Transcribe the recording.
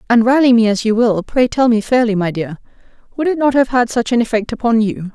And rally me as you will, pray tell me fairly, my dear, would it not have had such an effect upon you?